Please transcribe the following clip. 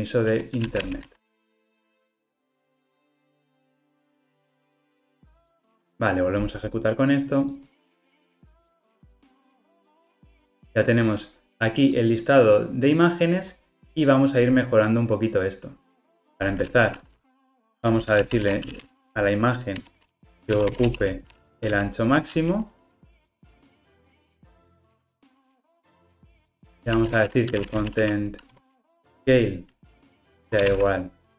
de internet. Vale, volvemos a ejecutar con esto. Ya tenemos aquí el listado de imágenes y vamos a ir mejorando un poquito esto. Para empezar, vamos a decirle a la imagen que ocupe el ancho máximo. Y vamos a decir que el content scale sea igual